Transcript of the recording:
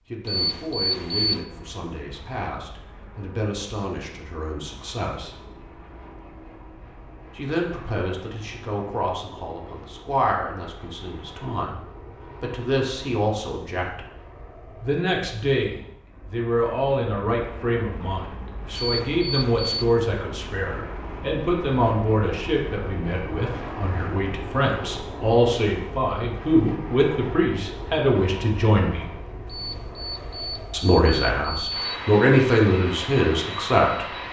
He had been employed and reading it for some days past, and had been astonished at her own success. She then proposed that he should go across and call upon the squire, and thus consume his time. But to this he also objected. The next day, they were all in a right frame of mind, so I gave them what stores I could spare, and put them on board a ship that we met with on her way to France, all save 5 who, with the priest, had a wish to join me. Nor his ass, nor anything that is his except